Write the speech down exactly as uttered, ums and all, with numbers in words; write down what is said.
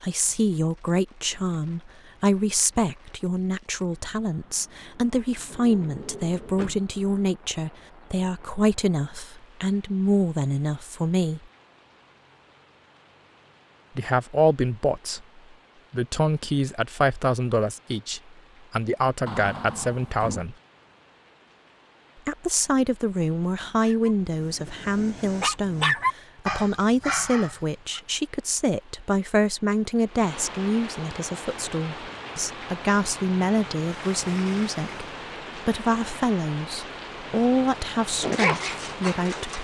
I see your great charm. I respect your natural talents and the refinement they have brought into your nature. They are quite enough, and more than enough for me. They have all been bought. The turnkeys at five thousand dollars each, and the outer guard at seven thousand dollars. At the side of the room were high windows of Ham Hill stone, upon either sill of which she could sit by first mounting a desk and using it as a footstool. A ghastly melody of grisly music, but of our fellows, all that have strength without